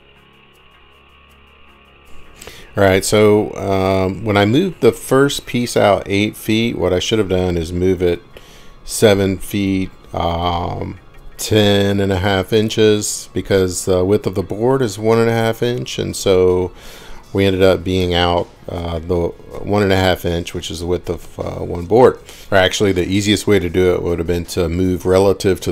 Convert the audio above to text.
Alright, so when I moved the first piece out 8 feet, what I should have done is move it 7 feet, 10.5 inches, because the width of the board is 1.5 inch, and so we ended up being out the 1.5 inch, which is the width of one board. Or actually, the easiest way to do it would have been to move relative to